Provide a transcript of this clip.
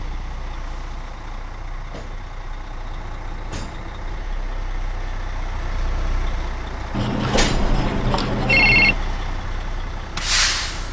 (no speech)